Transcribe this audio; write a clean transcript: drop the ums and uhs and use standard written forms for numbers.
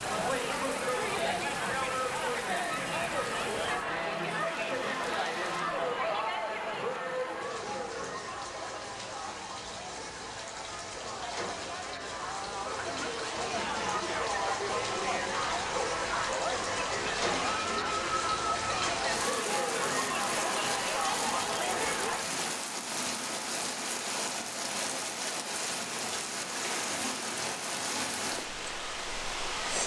(no speech)